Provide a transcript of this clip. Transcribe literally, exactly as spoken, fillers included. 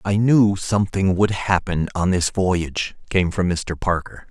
"I knew something would happen on this voyage," came from Mister Parker.